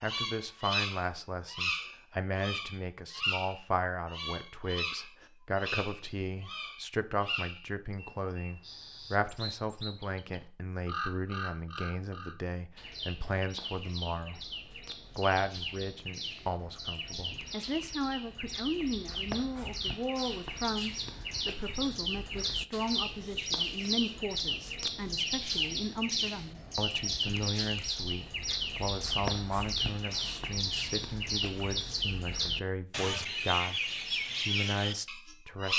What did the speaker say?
After this fine last lesson, I managed to make a small fire out of wet twigs, got a cup of tea, stripped off my dripping clothing, wrapped myself in a blanket, and lay brooding on the gains of the day and plans for the morrow, glad and rich and almost comfortable. As this, however, could only mean a renewal of the war with France, the proposal met with strong opposition in many quarters, and especially in Amsterdam. Solitude familiar and sweet, while the solemn monotone of the stream sifting through the woods seemed like the very voice of God, humanized, terrestrial.